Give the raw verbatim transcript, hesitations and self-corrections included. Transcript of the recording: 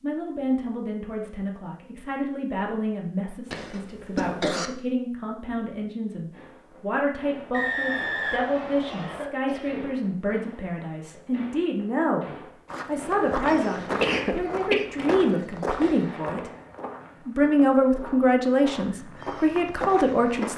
My little band tumbled in towards ten o'clock, excitedly babbling a mess of statistics about replicating compound engines and watertight bulkheads, devilfish and skyscrapers and birds of paradise. Indeed, no. I saw the prize on it, but I never dreamed of competing for it. Brimming over with congratulations, for he had called at Orchard